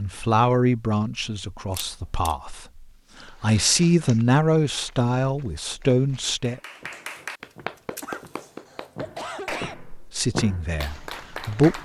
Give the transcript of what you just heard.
and flowery branches across the path. I see the narrow stile with stone step sitting there, a book